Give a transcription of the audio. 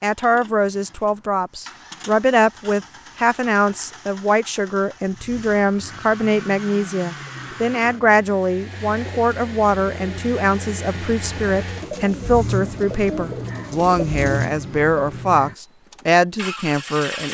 attar of roses 12 drops. Rub it up with ½ ounce of white sugar and 2 grams carbonate magnesia. Then add gradually 1 quart of water and 2 ounces of proof spirit and filter through paper. Long hair, as bear or fox, add to the camphor and